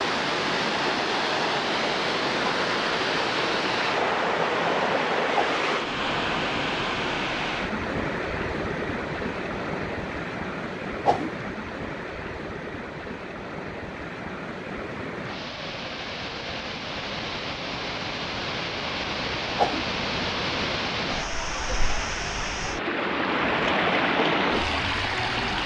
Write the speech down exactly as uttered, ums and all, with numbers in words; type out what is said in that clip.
(no speech)